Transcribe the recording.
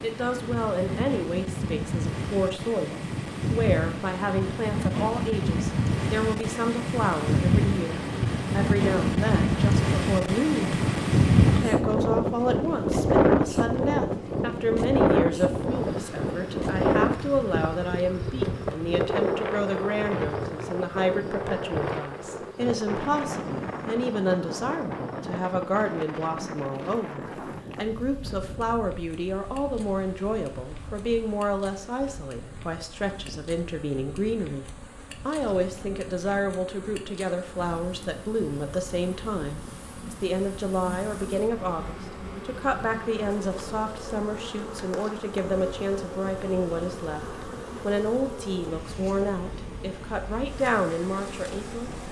It does well in any waste spaces of poor soil, where, by having plants of all ages, there will be some to flower every year, every now and then, just before blooming. A plant goes off all at once, with a sudden death. After many years of fruitless effort, I have to allow that I am beaten in the attempt to grow the grand roses in the hybrid perpetual class. It is impossible, and even undesirable, to have a garden in blossom all over, and groups of flower beauty are all the more enjoyable for being more or less isolated by stretches of intervening greenery. I always think it desirable to group together flowers that bloom at the same time, as the end of July or beginning of August, to cut back the ends of soft summer shoots in order to give them a chance of ripening what is left. When an old tea looks worn out, if cut right down in March or April,